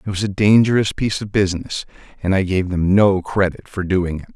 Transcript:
It was a dangerous piece of business, and I gave them no credit for doing it.